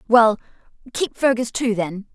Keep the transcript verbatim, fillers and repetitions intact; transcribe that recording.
Well, keep Fergus too, then.